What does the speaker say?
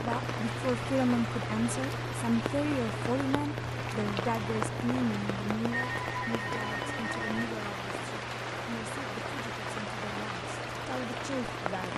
But before Philemon could answer, some 30 or 40 men, their daggers gleaming in the moonlight, moved out into the middle of the street and received the fugitives into their ranks. Tell the truth, lad,